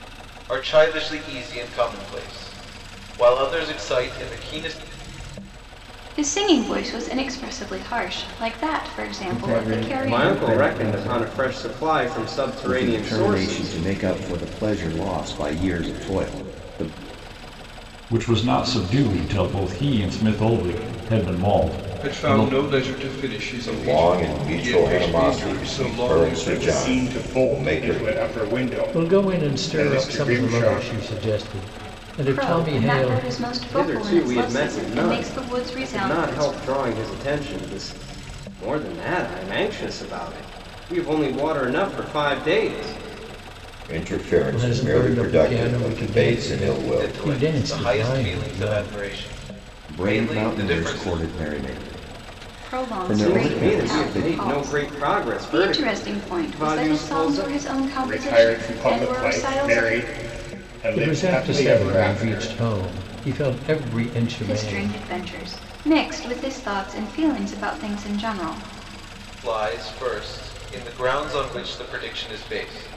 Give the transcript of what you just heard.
are childishly easy and commonplace, while others excite in the keenest... His singing voice was inexpressibly harsh, like that, for example, of the carrier. My uncle reckoned upon a fresh supply from subterranean sources to make up for the pleasure lost by years of toil. Which was not subdued until both he and Smith Oldwick had been mauled. Had found no leisure to finish his long and mutual animosity so long Sir John seen to bolt into an upper window. We'll go in and stir up some of the rubbish you suggested. And if Tommy Hale... Hitherto we had met with none. Did not help drawing his attention to this. More than that, I'm anxious about it. We have only water enough for 5 days. Interference is merely productive of debates and ill will. The highest feelings of admiration. Brave mountaineers courted merriment. Prolonged no great progress. The interesting point was that his songs were his own composition, and were recitals married. It was after 7 when he reached home. He felt every inch of his strange adventures, mixed with his thoughts and feelings about things in general. Lies first in the grounds on which the prediction is based.